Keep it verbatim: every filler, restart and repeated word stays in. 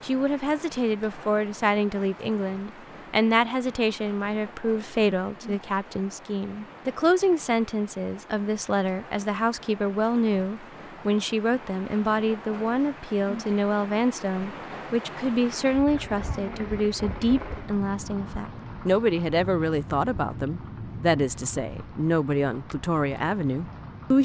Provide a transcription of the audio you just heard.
She would have hesitated before deciding to leave England, and that hesitation might have proved fatal to the captain's scheme. The closing sentences of this letter, as the housekeeper well knew when she wrote them, embodied the one appeal to Noel Vanstone which could be certainly trusted to produce a deep and lasting effect. Nobody had ever really thought about them. That is to say, nobody on Plutoria Avenue.